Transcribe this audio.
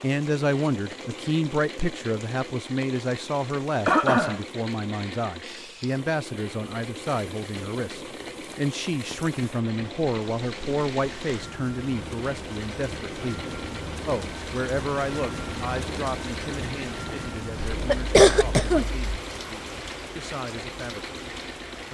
and as I wondered, a keen, bright picture of the hapless maid as I saw her laugh blossom before my mind's eye, the ambassadors on either side holding her wrists, and she shrinking from them in horror while her poor white face turned to me for rescue in desperate pleading. Oh, wherever I looked, eyes dropped and timid hands fidgeted as their owners were off. Decide as a fabricator.